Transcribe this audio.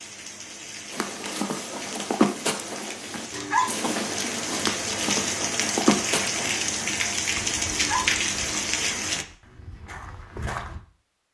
(no speech)